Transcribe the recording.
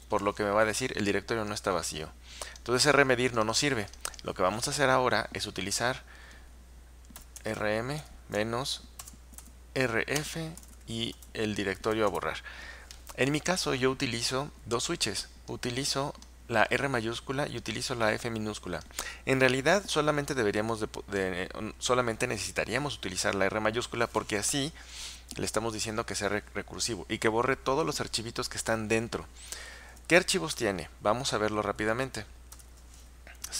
por lo que me va a decir el directorio no está vacío. Entonces rmdir no nos sirve. Lo que vamos a hacer ahora es utilizar rm menos rf y el directorio a borrar. En mi caso yo utilizo dos switches. Utilizo la R mayúscula y utilizo la F minúscula. En realidad solamente necesitaríamos utilizar la R mayúscula, porque así le estamos diciendo que sea recursivo y que borre todos los archivitos que están dentro. ¿Qué archivos tiene? Vamos a verlo rápidamente.